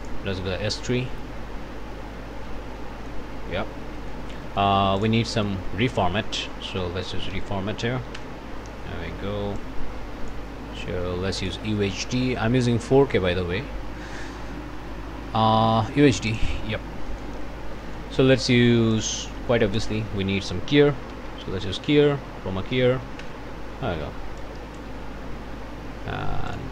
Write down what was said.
Let's go to S3. Yep. We need some reformat, so let's use reformat here. There we go. So let's use UHD. I'm using 4K by the way. UHD. Yep. So let's use, quite obviously we need some keyer, so let's use keyer, chroma keyer. There we go. And